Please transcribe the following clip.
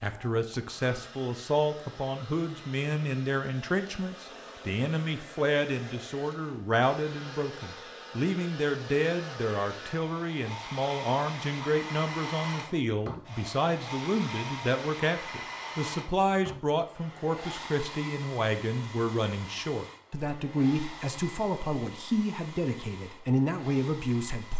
After a successful assault upon Hood's men in their intrenchments, the enemy fled in disorder, routed and broken, leaving their dead, their artillery and small arms in great numbers on the field, besides the wounded that were captured. The supplies brought from Corpus Christi in wagons were running short, to that degree as to fall upon what he had dedicated, and in that way of abuse had